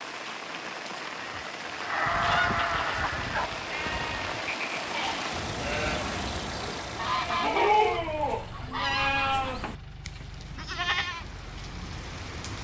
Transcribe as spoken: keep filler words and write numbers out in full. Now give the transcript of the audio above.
(no speech)